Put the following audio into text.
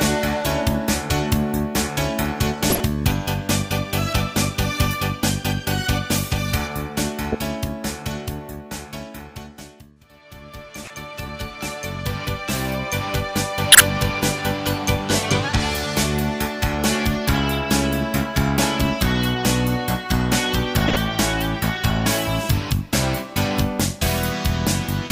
(no speech)